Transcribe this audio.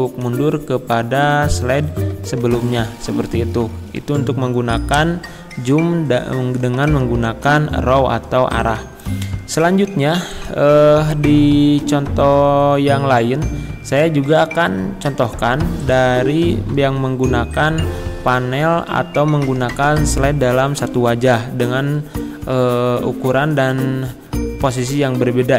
mundur kepada slide sebelumnya seperti itu. Itu untuk menggunakan zoom dengan menggunakan raw atau arah. Selanjutnya di contoh yang lain saya juga akan contohkan dari yang menggunakan panel atau menggunakan slide dalam satu wajah dengan ukuran dan posisi yang berbeda